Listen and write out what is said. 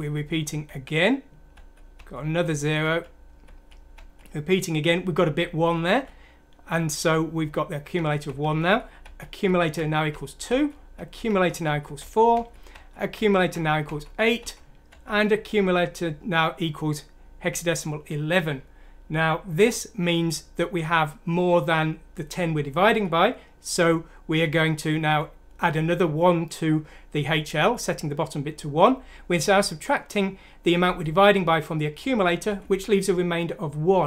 we're repeating again. Got another 0. Repeating again, we've got a bit 1 there. And so we've got the accumulator of 1 now. Accumulator now equals 2. Accumulator now equals 4. Accumulator now equals 8. And accumulator now equals hexadecimal 11. Now this means that we have more than the 10 we're dividing by. So we are going to now add another 1 to the HL, setting the bottom bit to 1. We're now subtracting the amount we're dividing by from the accumulator, which leaves a remainder of 1.